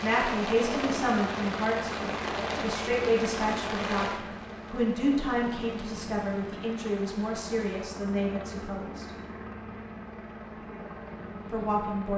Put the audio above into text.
Matthew hastily summoned from Hartsfield was straightway dispatched for the doctor, who in due time came to discover that the injury was more serious than they had supposed. For walking